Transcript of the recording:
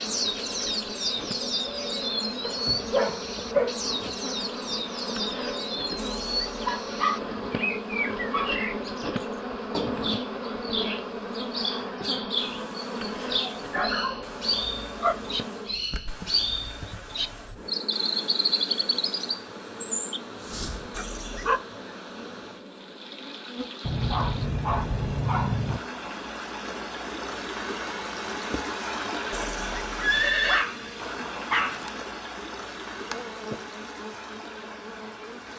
(no speech)